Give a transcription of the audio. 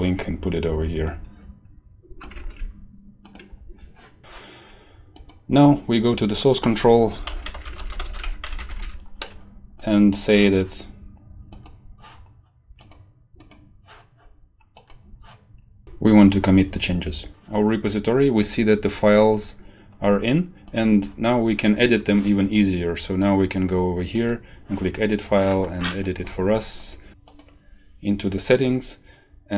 link and put it over here. Now we go to the source control and say that we want to commit the changes. Our repository, we see that the files are in, and now we can edit them even easier. So now we can go over here and click edit file and edit it for us into the settings.